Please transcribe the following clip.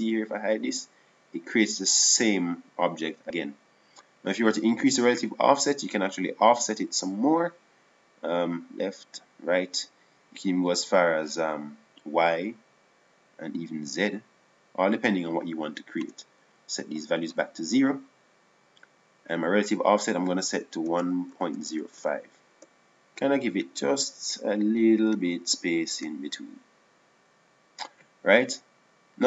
see here, if I hide this, it creates the same object again. Now if you were to increase the relative offset, you can actually offset it some more, left, right. You can even go as far as Y and even Z, all depending on what you want to create. Set these values back to 0, and my relative offset I'm going to set to 1.05. Kind of give it just a little bit space in between, right?